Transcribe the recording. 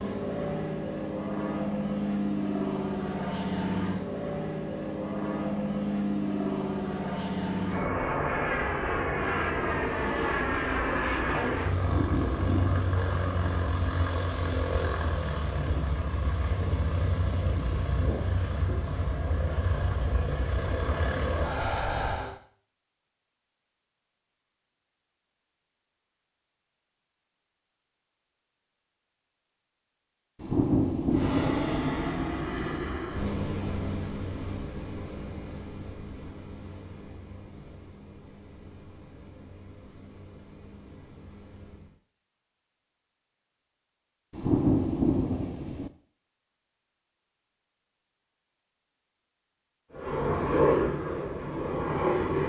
(no speech)